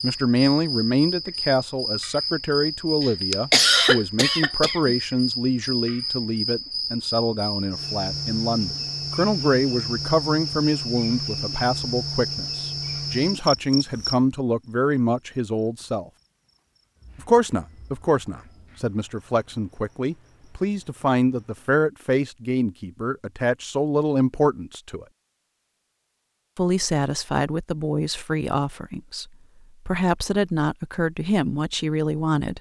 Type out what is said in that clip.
Mr. Manley remained at the castle as secretary to Olivia, who was making preparations leisurely to leave it and settle down in a flat in London. Colonel Grey was recovering from his wound with a passable quickness. James Hutchings had come to look very much his old self. "Of course not, said Mr. Flexen quickly, pleased to find that the ferret-faced gamekeeper attached so little importance to it. Fully satisfied with the boy's free offerings. Perhaps it had not occurred to him what she really wanted.